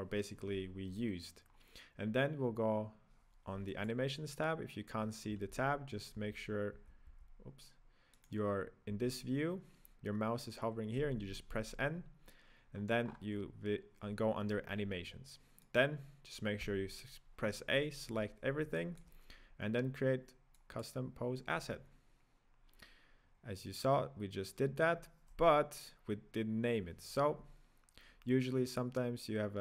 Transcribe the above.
basically we used. And then we'll go on the animations tab. If you can't see the tab, just make sure you're in this view, your mouse is hovering here, and you just press N, and then you go under animations. Then just make sure you press A, select everything, and then create custom pose asset. As you saw, we just did that, but we didn't name it. So usually sometimes you have